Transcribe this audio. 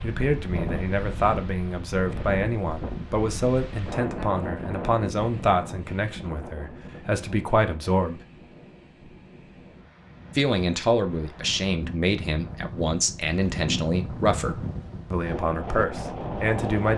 It appeared to me that he never thought of being observed by anyone, but was so intent upon her and upon his own thoughts in connection with her as to be quite absorbed. Feeling intolerably ashamed made him, at once and intentionally, rougher upon her purse, and to do my